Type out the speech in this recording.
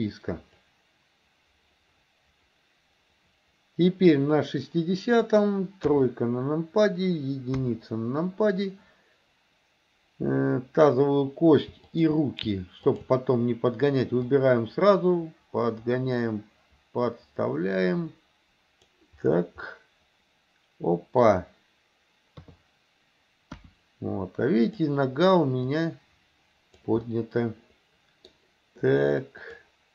списка. Теперь на 60-м, тройка на нампаде, единица на нампаде, тазовую кость и руки, чтобы потом не подгонять, выбираем сразу, подгоняем, подставляем. Так, опа. Вот, а видите, нога у меня поднята. Так,